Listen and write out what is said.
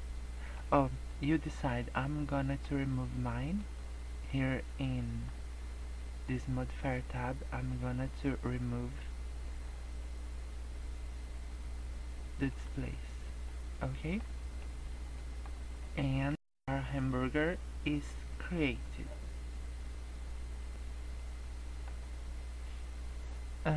You decide. I'm gonna to remove mine. Here in this modifier tab, I'm gonna to remove the displays. Okay, and our hamburger is created.